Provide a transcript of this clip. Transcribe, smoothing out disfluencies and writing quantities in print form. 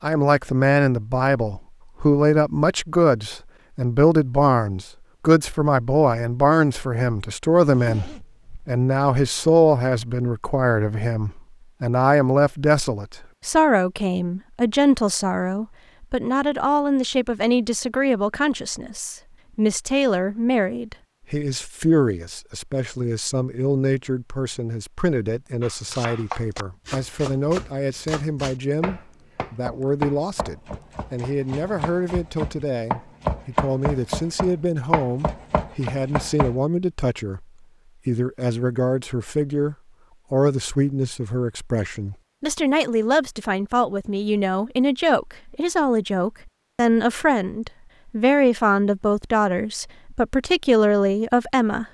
I am like the man in the Bible who laid up much goods and builded barns, goods for my boy and barns for him to store them in. And now his soul has been required of him, and I am left desolate. Sorrow came, a gentle sorrow, but not at all in the shape of any disagreeable consciousness. Miss Taylor married. He is furious, especially as some ill-natured person has printed it in a society paper. As for the note I had sent him by Jim, that worthy lost it, and he had never heard of it till today. He told me that since he had been home, he hadn't seen a woman to touch her, either as regards her figure or the sweetness of her expression. Mr. Knightley loves to find fault with me, you know, in a joke. It is all a joke. Then a friend, very fond of both daughters, but particularly of Emma.